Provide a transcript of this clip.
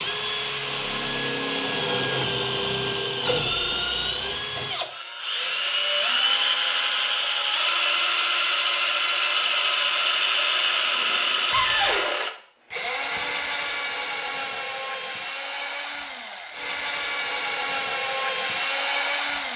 (no speech)